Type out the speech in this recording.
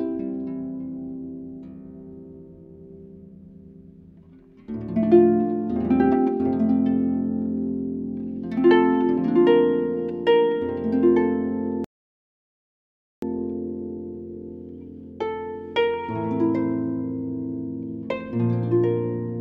(no speech)